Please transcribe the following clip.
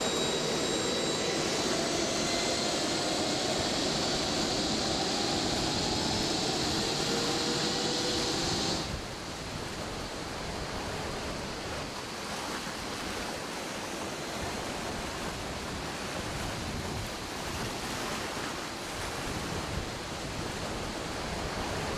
(no speech)